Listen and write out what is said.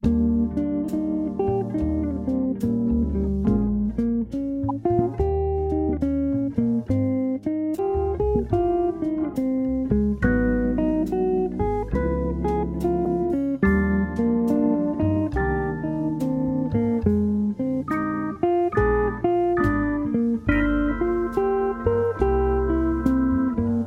(no speech)